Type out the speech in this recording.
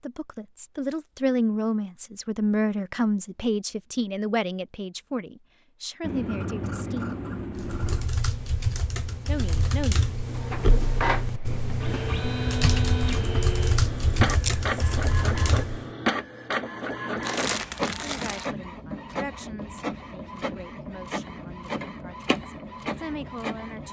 The booklets, the little thrilling romances where the murder comes at page 15 and the wedding at page 40. Surely they're due to steal. No need. Directions, making great commotion on the parchments. Semicolon or